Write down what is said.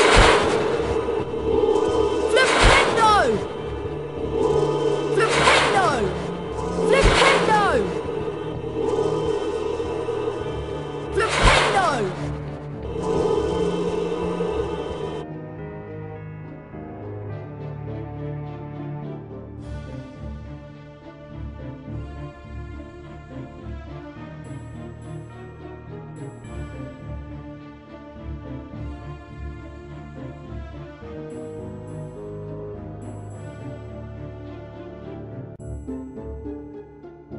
(no speech)